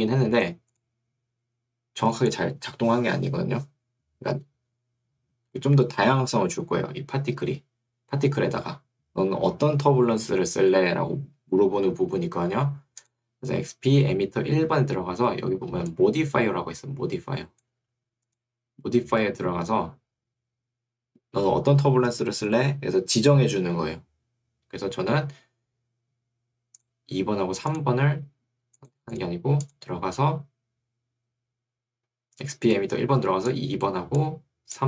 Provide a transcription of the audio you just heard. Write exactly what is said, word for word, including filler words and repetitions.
했는데 정확하게 잘 작동한 게 아니거든요. 그러니까 좀 더 다양성을 줄 거예요. 이 파티클이. 파티클에다가 너는 어떤 터뷸런스를 쓸래? 라고 물어보는 부분이거든요. 그래서 엑스피 에미터 일 번에 들어가서 여기 보면 모디파이어라고 있어요. 모디파이어. 모디파이어에 들어가서 너는 어떤 터뷸런스를 쓸래? 그래서 지정해 주는 거예요. 그래서 저는 이 번하고 삼 번을 하는 게 아니고 들어가서 엑스피 에미터 일 번 들어가서 이 번하고